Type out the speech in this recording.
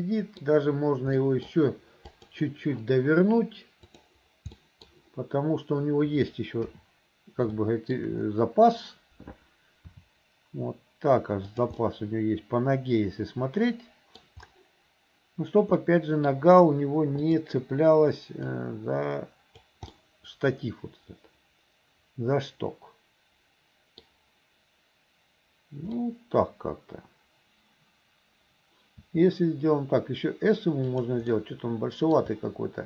Даже можно его еще чуть-чуть довернуть, потому что у него есть еще, как бы говорить, запас. Вот так, запас у него есть по ноге, если смотреть. Ну, чтоб опять же нога у него не цеплялась за штатив, вот этот, за шток. Ну, так как-то. Если сделаем так, еще S ему можно сделать, что-то он большеватый какой-то.